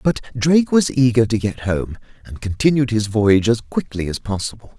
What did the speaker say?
But Drake was eager to get home and continued his voyage as quickly as possible.